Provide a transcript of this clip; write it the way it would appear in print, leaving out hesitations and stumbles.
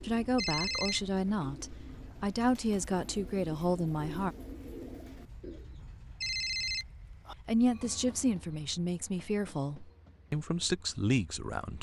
Should I go back or should I not? I doubt he has got too great a hold in my heart. And yet this gypsy information makes me fearful. Came from 6 leagues around.